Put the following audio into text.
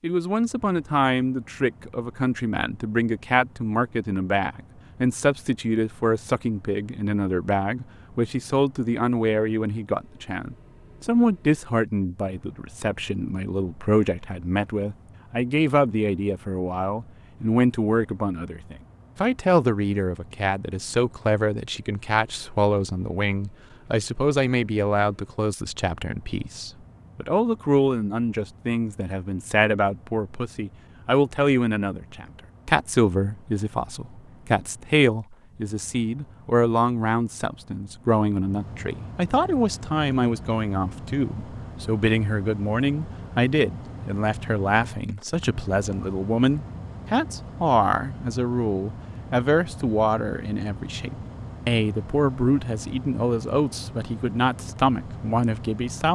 It was once upon a time the trick of a countryman to bring a cat to market in a bag, and substitute it for a sucking pig in another bag, which he sold to the unwary when he got the chance. Somewhat disheartened by the reception my little project had met with, I gave up the idea for a while, and went to work upon other things. If I tell the reader of a cat that is so clever that she can catch swallows on the wing, I suppose I may be allowed to close this chapter in peace. But all the cruel and unjust things that have been said about poor Pussy, I will tell you in another chapter. Cat silver is a fossil. Cat's tail is a seed, or a long round substance growing on a nut tree. I thought it was time I was going off too, so bidding her good morning, I did, and left her laughing, such a pleasant little woman. Cats are, as a rule, averse to water in every shape. The poor brute has eaten all his oats, but he could not stomach one of Gibbie's